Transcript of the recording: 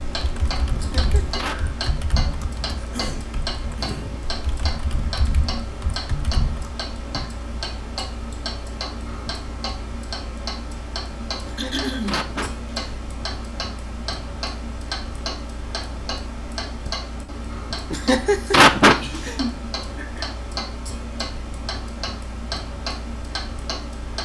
(no speech)